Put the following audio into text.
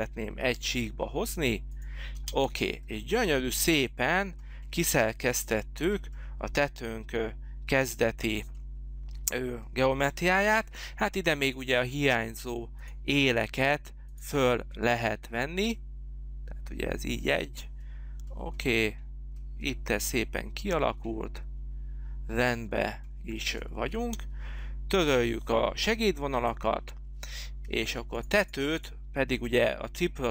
szeretném egy síkba hozni. Oké, és gyönyörű szépen kiszerkesztettük a tetőnk kezdeti geometriáját. Hát ide még ugye a hiányzó éleket föl lehet venni. Tehát ugye ez így egy. Oké, itt ez szépen kialakult. Rendben is vagyunk. Töröljük a segédvonalakat, és akkor a tetőt pedig ugye a cipra